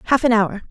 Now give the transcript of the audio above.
Half an hour.